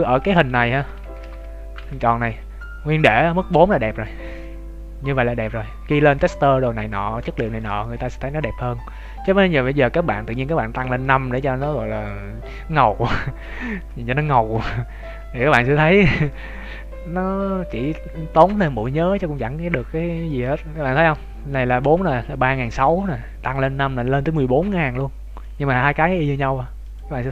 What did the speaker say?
ở cái hình này ha, hình tròn này nguyên để mức 4 là đẹp rồi, như vậy là đẹp rồi. Khi lên tester đồ này nọ, chất liệu này nọ, người ta sẽ thấy nó đẹp hơn. Chứ bây giờ các bạn tự nhiên các bạn tăng lên 5 để cho nó gọi là ngầu nhìn cho nó ngầu thì các bạn sẽ thấy nó chỉ tốn thêm bộ nhớ chứ cũng chẳng cái được cái gì hết. Các bạn thấy không, này là 4 nè, 3.600 nè, tăng lên 5 là lên tới 14.000 luôn, nhưng mà hai cái y như nhau à.